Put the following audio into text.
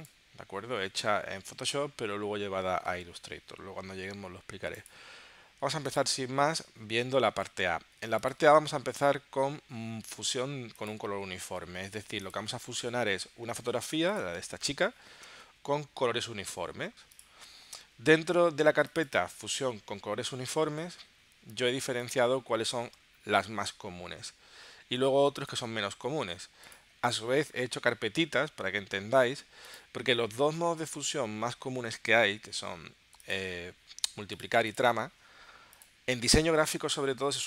¿de acuerdo? Hecha en Photoshop, pero luego llevada a Illustrator. Luego cuando lleguemos lo explicaré. Vamos a empezar sin más viendo la parte A. En la parte A vamos a empezar con fusión con un color uniforme. Es decir, lo que vamos a fusionar es una fotografía, la de esta chica, con colores uniformes. Dentro de la carpeta fusión con colores uniformes, yo he diferenciado cuáles son las más comunes. Y luego otros que son menos comunes. A su vez he hecho carpetitas para que entendáis, porque los dos modos de fusión más comunes que hay, que son multiplicar y trama, en diseño gráfico sobre todo se